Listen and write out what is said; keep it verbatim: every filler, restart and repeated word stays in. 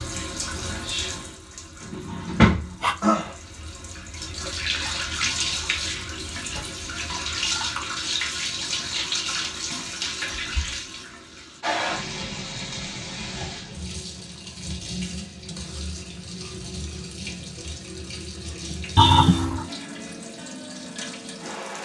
(no speech)